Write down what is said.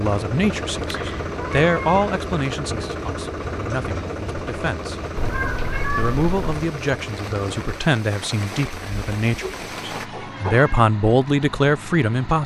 laws of nature ceases. There, all explanation ceases possible, and nothing remains but defense. The removal of the objections of those who pretend to have seen deeper into the nature course, and thereupon boldly declare freedom impossible.